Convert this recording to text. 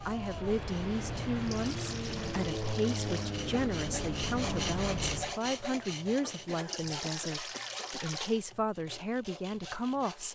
I have lived in these 2 months at a pace which generously counterbalances 500 years of life in the desert. In case father's hair began to come off